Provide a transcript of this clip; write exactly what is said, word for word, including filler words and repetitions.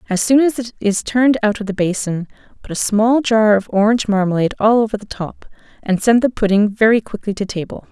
As soon as it is turned out of the basin, put a small jar of orange marmalade all over the top, and send the pudding very quickly to table.